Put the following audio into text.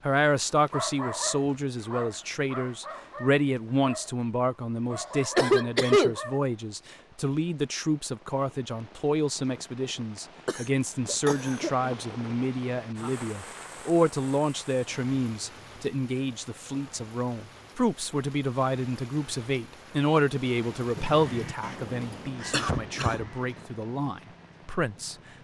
Her aristocracy were soldiers as well as traders, ready at once to embark on the most distant and adventurous voyages, to lead the troops of Carthage on toilsome expeditions against insurgent tribes of Numidia and Libya, or to launch their triremes to engage the fleets of Rome. Troops were to be divided into groups of 8 in order to be able to repel the attack of any beast which might try to break through the line. Prince,